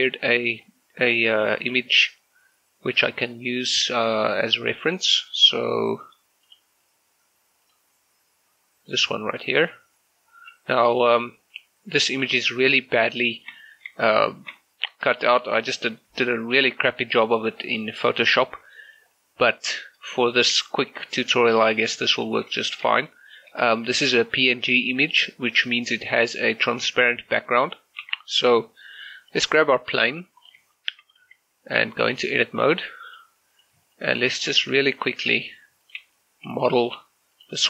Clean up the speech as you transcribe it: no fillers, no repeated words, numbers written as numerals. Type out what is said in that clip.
a image which I can use as reference. So this one right here. Now this image is really badly cut out. I just did a really crappy job of it in Photoshop, but for this quick tutorial I guess this will work just fine. This is a PNG image, which means it has a transparent background. So let's grab our plane and go into edit mode, and let's just really quickly model this